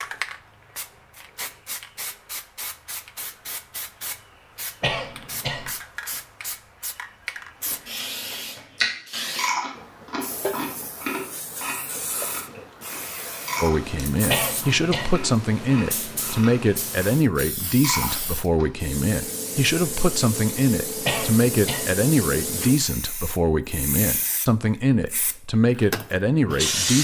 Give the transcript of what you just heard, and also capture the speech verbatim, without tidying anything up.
Before we came in, he should have put something in it to make it, at any rate, decent before we came in. He should have put something in it to make it, at any rate, decent before we came in. Something in it to make it, at any rate, decent.